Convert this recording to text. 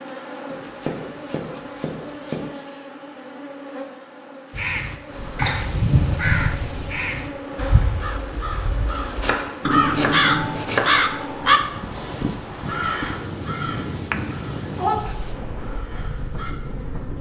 (no speech)